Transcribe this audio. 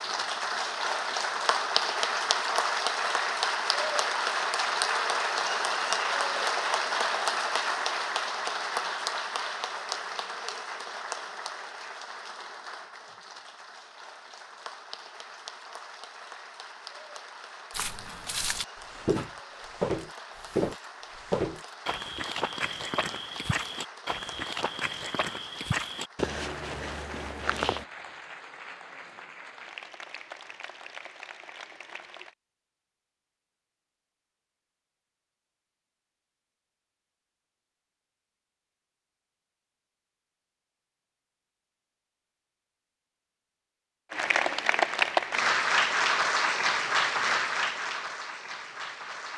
(no speech)